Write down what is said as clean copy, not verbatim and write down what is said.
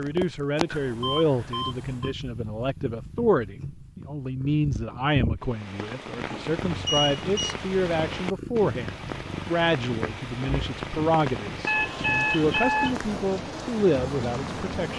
reduce hereditary royalty to the condition of an elective authority, the only means that I am acquainted with are to circumscribe its sphere of action beforehand, gradually to diminish its prerogatives, and to accustom the people to live without its protection.